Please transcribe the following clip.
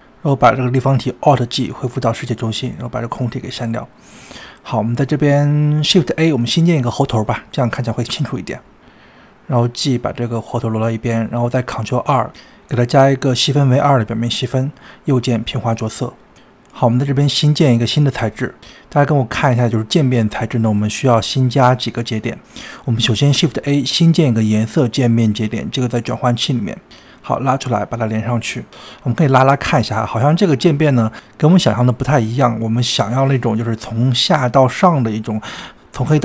然后把这个立方体 Alt-G 恢复到世界中心，然后把这空体给删掉。好，我们在这边 Shift-A， 我们新建一个猴头吧，这样看起来会清楚一点。然后 G 把这个猴头挪到一边，然后再 Ctrl-R 给它加一个细分为2的表面细分，右键平滑着色。好，我们在这边新建一个新的材质，大家跟我看一下，就是渐变材质呢，我们需要新加几个节点。我们首先 Shift-A 新建一个颜色渐变节点，这个在转换器里面。好，拉出来，把它连上去。我们可以拉看一下，好像这个渐变呢，跟我们想象的不太一样。我们想要那种就是从下到上的一种，从黑